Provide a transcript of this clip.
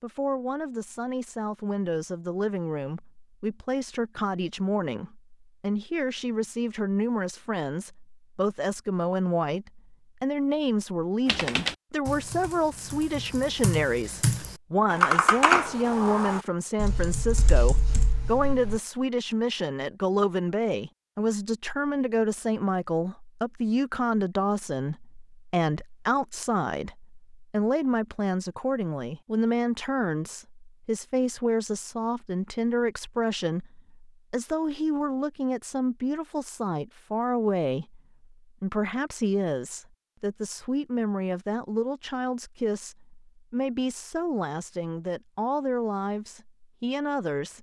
Before one of the sunny south windows of the living room, we placed her cot each morning, and here she received her numerous friends, both Eskimo and white, and their names were legion. There were several Swedish missionaries, one a zealous young woman from San Francisco, going to the Swedish mission at Golovin Bay. I was determined to go to St. Michael, up the Yukon to Dawson, and outside, and laid my plans accordingly. When the man turns, his face wears a soft and tender expression, as though he were looking at some beautiful sight far away, and perhaps he is, that the sweet memory of that little child's kiss may be so lasting that all their lives, he and others,